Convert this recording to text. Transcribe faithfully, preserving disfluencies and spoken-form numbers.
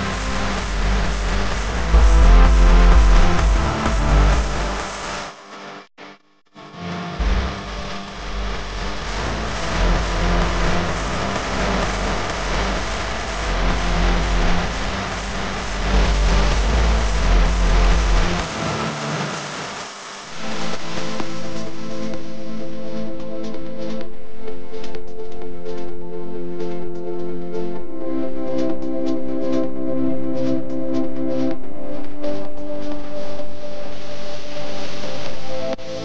(no speech)